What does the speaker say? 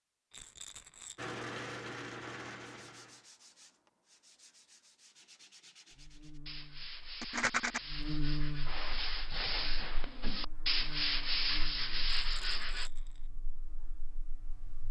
(no speech)